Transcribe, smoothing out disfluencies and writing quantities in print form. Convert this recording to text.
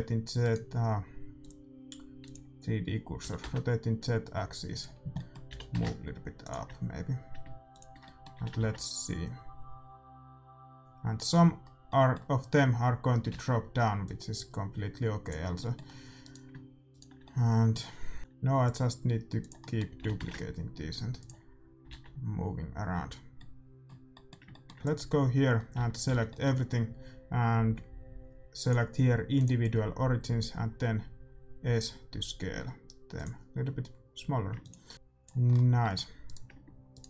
3D cursor, rotating z-axis, move a little bit up maybe. And let's see. And some of them are going to drop down, which is completely okay also. And now I just need to keep duplicating these and moving around. Let's go here and select everything and select here individual origins and then S to scale them a little bit smaller. Nice.